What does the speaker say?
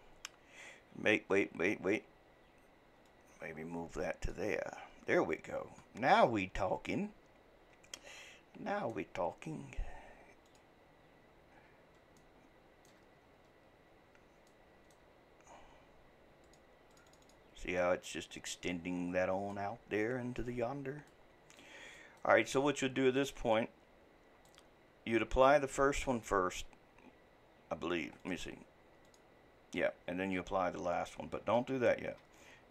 Wait. Maybe move that to there. There we go. Now we talking. Now we talking. See how it's just extending that on out there into the yonder? Alright, so what you'll do at this point, you'd apply the first one first, I believe. Let me see. Yeah, and then you apply the last one, but don't do that yet.